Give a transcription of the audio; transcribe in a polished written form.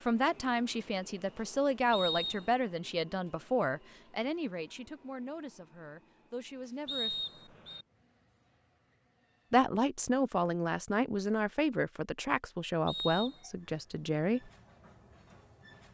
From that time she fancied that Priscilla Gower liked her better than she had done before. At any rate, she took more notice of her, though she was never That light snow falling last night was in our favor, for the tracks will show up well," suggested Jerry.